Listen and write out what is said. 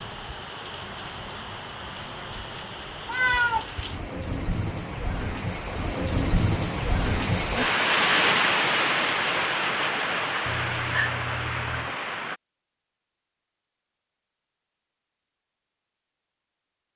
(no speech)